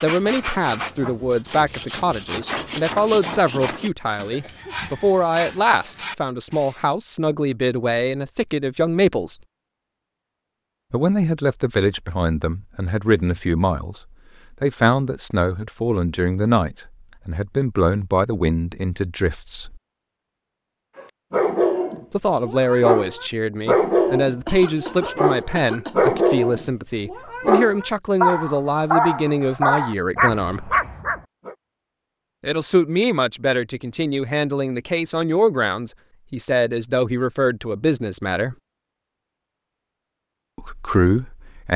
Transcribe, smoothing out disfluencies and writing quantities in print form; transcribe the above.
There were many paths through the woods back of the cottages, and I followed several futilely, before I at last found a small house snugly hid away in a thicket of young maples. But when they had left the village behind them and had ridden a few miles, they found that snow had fallen during the night and had been blown by the wind into drifts. The thought of Larry always cheered me, and as the pages slipped from my pen, I could feel his sympathy and hear him chuckling over the lively beginning of my year at Glenarm. "It'll suit me much better to continue handling the case on your grounds," he said, as though he referred to a business matter. Crew